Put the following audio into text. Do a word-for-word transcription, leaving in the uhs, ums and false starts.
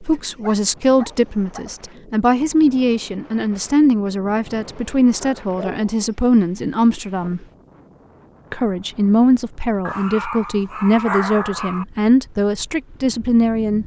Fuchs was a skilled diplomatist, and by his mediation an understanding was arrived at between the stadtholder and his opponents in Amsterdam. Courage in moments of peril and difficulty never deserted him, and, though a strict disciplinarian,